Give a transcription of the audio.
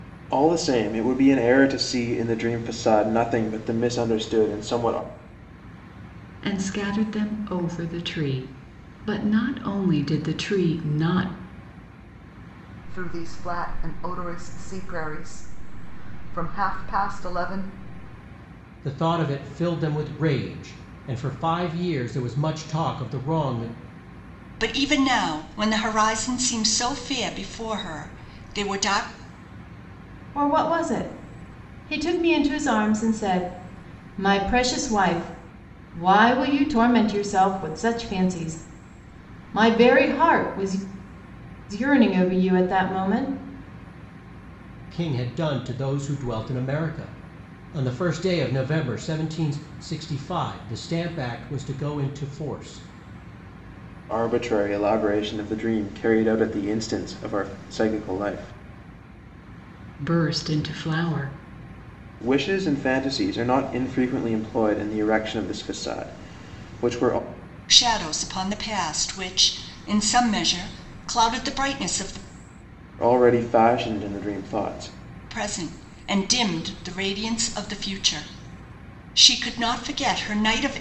All the same, it would be an error to see in the dream facade nothing but the misunderstood and somewhat... and scattered them over the tree. But not only did the tree not... through these flat and odorous sea prairies. From 11:30... The thought of it filled them with rage, and for 5 years there was much talk of the wrong that... But even now, when the horizon seemed so fair before her, there were dark... Or what was it? He took me into his arms and said, "My precious wife, why will you torment yourself with such fancies? My very heart was yearning over you at that moment." King had done to those who dwelt in America. On the first day of November 1765, the Stamp Act was to go into force. Arbitrary elaboration of the dream carried out at the instance of our psychical life. Burst into flower. Wishes and fantasies are not infrequently employed in the erection of this facade, which were shadows upon the past, which, in some measure, clouded the brightness of the already fashioned in the dream thoughts present, and dimmed the radiance of the future. She could not forget her night of